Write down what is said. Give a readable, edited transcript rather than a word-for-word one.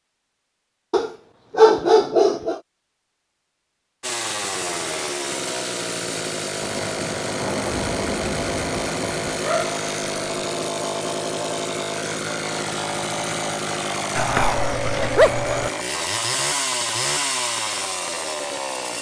(no speech)